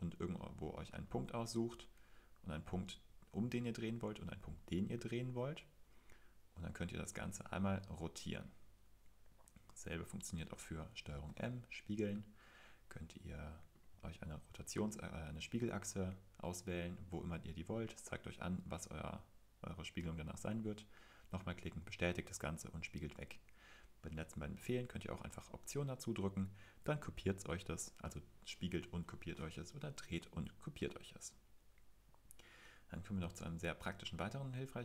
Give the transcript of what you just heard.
und irgendwo euch einen Punkt aussucht und einen Punkt, um den ihr drehen wollt und einen Punkt, den ihr drehen wollt. Und dann könnt ihr das Ganze einmal rotieren. Dasselbe funktioniert auch für Steuerung M, Spiegeln. Könnt ihr euch eine Spiegelachse auswählen, wo immer ihr die wollt. Es zeigt euch an, was eure Spiegelung danach sein wird. Nochmal klicken, bestätigt das Ganze und spiegelt weg. Bei den letzten beiden Befehlen könnt ihr auch einfach Option dazu drücken, dann kopiert es euch das, also spiegelt und kopiert euch es oder dreht und kopiert euch es. Dann kommen wir noch zu einem sehr praktischen weiteren hilfreichen